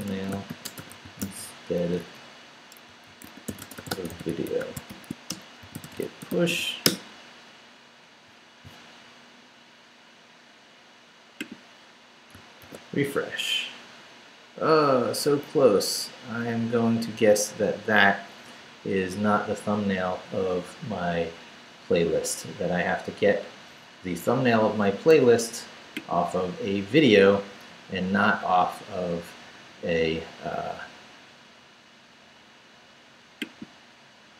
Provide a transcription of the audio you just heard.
thumbnail instead of video. Hit push. Refresh. Oh, so close. I am going to guess that that is not the thumbnail of my playlist, that I have to get the thumbnail of my playlist off of a video and not off of a